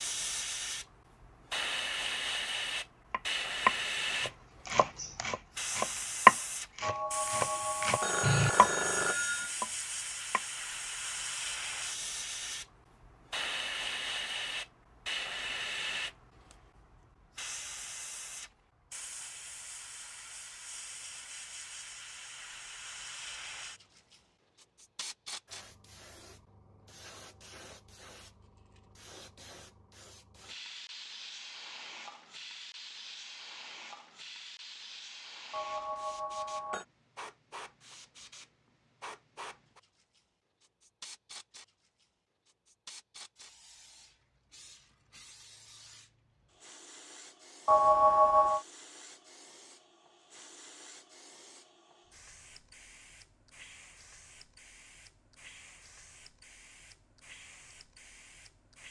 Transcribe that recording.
(no speech)